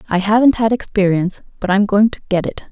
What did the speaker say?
I haven't had experience, but I'm going to get it.